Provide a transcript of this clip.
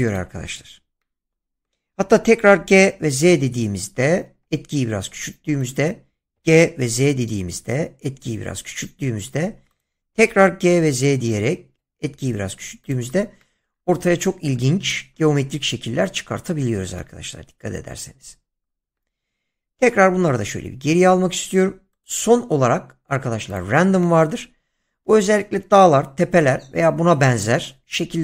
diyor arkadaşlar. Hatta tekrar G ve Z dediğimizde etkiyi biraz küçülttüğümüzde G ve Z dediğimizde etkiyi biraz küçülttüğümüzde tekrar G ve Z diyerek etkiyi biraz küçülttüğümüzde ortaya çok ilginç geometrik şekiller çıkartabiliyoruz arkadaşlar, dikkat ederseniz. Tekrar bunları da şöyle bir geriye almak istiyorum. Son olarak arkadaşlar random vardır. Bu özellikle dağlar, tepeler veya buna benzer şekiller